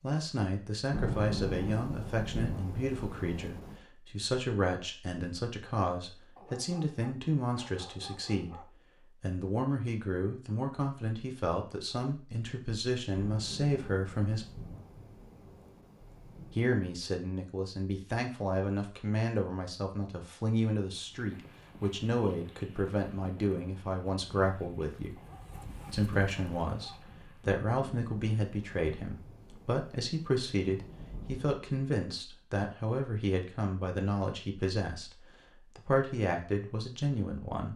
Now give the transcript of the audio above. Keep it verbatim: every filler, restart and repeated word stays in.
Last night, the sacrifice of a young, affectionate, and beautiful creature to such a wretch and in such a cause had seemed a thing too monstrous to succeed, and the warmer he grew, the more confident he felt that some interposition must save her from his... "Hear me," said Nicholas, "and be thankful I have enough command over myself not to fling you into the street, which no aid could prevent my doing if I once grappled with you." Its impression was that Ralph Nickleby had betrayed him. But as he proceeded, he felt convinced that, however he had come by the knowledge he possessed, the part he acted was a genuine one,